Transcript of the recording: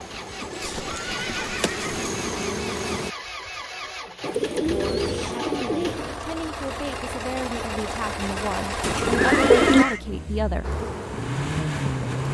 Tending to abate the severity of the attack in the one, and eradicate the other.